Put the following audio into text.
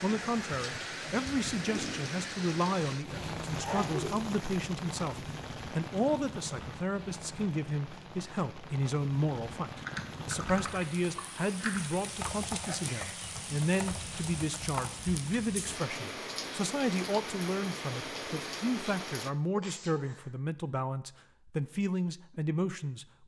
On the contrary, every suggestion has to rely on the efforts and struggles of the patient himself, and all that the psychotherapists can give him is help in his own moral fight. The suppressed ideas had to be brought to consciousness again, and then to be discharged through vivid expression. Society ought to learn from it that few factors are more disturbing for the mental balance than feelings and emotions